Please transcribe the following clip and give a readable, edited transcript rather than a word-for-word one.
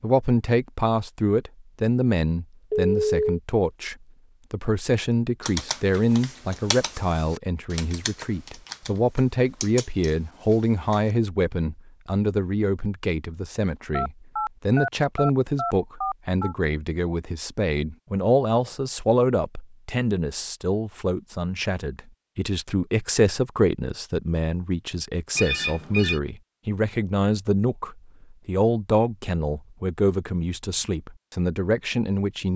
The wapentake passed through it, then the men, then the second torch. The procession decreased therein like a reptile entering his retreat. The wapentake reappeared, holding high his weapon, under the reopened gate of the cemetery. Then the chaplain with his book, and the gravedigger with his spade. When all else is swallowed up, tenderness still floats unshattered. It is through excess of greatness that man reaches excess of misery. He recognized the nook, the old dog kennel where Govicum used to sleep, and the direction in which he